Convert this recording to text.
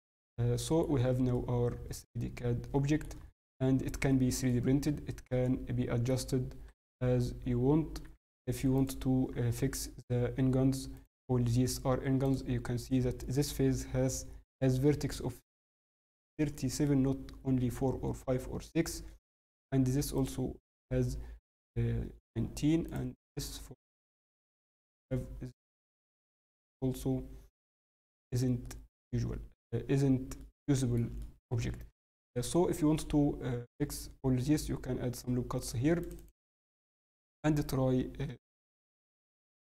So we have now our 3D CAD object, and it can be 3D printed. It can be adjusted as you want. If you want to fix the end guns, all these are end guns. You can see that this phase has vertex of 37, not only 4 or 5 or 6, and this also has 19, and this also isn't usable object. So if you want to fix all this, you can add some loop cuts here and try